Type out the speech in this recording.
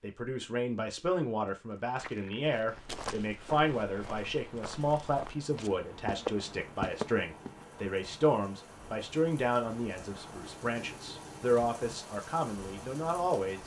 They produce rain by spilling water from a basket in the air. They make fine weather by shaking a small flat piece of wood attached to a stick by a string. They raise storms by stirring down on the ends of spruce branches. Their office are commonly, though not always,